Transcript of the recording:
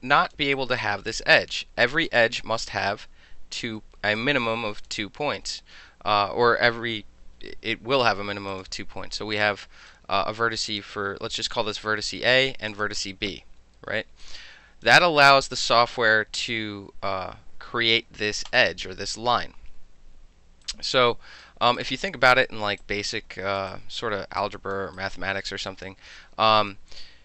not be able to have this edge. Every edge must have a minimum of 2 points, it will have a minimum of 2 points. So we have a vertice for, let's just call this vertice A and vertice B, right? That allows the software to create this edge or this line. So if you think about it in like basic sort of algebra or mathematics or something,